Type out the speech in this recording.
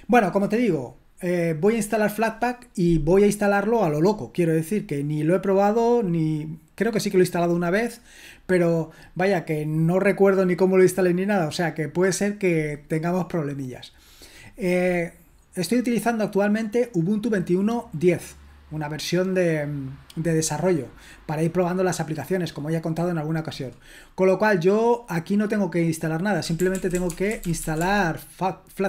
Bueno, como te digo, voy a instalar Flatpak y voy a instalarlo a lo loco. Quiero decir que ni lo he probado, ni... Creo que sí que lo he instalado una vez, pero vaya que no recuerdo ni cómo lo instalé ni nada. O sea que puede ser que tengamos problemillas. Estoy utilizando actualmente Ubuntu 21.10, una versión de desarrollo, para ir probando las aplicaciones, como ya he contado en alguna ocasión. Con lo cual yo aquí no tengo que instalar nada, simplemente tengo que instalar Flatpak.